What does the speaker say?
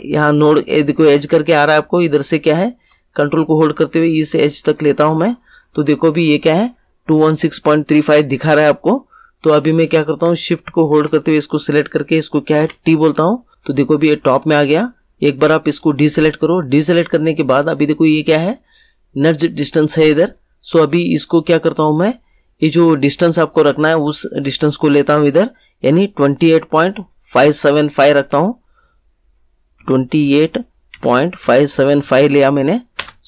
यहाँ नोड देखो एज करके आ रहा है आपको, इधर से क्या है कंट्रोल को होल्ड करते हुए इस एज तक लेता हूं मैं, तो देखो अभी ये क्या है 216.35 दिखा रहा है आपको। तो अभी मैं क्या करता हूँ शिफ्ट को होल्ड करते हुए इसको सिलेक्ट करके इसको क्या है टी बोलता हूँ, तो देखो अभी ये टॉप में आ गया। एक बार आप इसको डीसेलेक्ट करो, डीसेलेक्ट करने के बाद अभी देखो ये क्या है नड्ज डिस्टेंस है इधर। सो अभी इसको क्या करता हूं मैं, ये जो डिस्टेंस आपको रखना है उस डिस्टेंस को लेता हूं इधर, यानी 28.575 रखता हूं, 28.575 लिया मैंने।